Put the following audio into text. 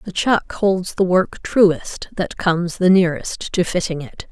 The chuck holds the work truest that comes the nearest to fitting it.